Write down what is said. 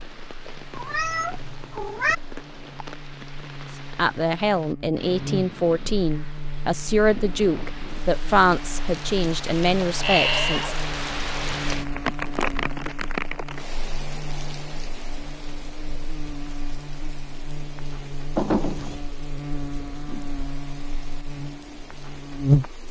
at the helm in 1814 assured the Duke that France had changed in many respects since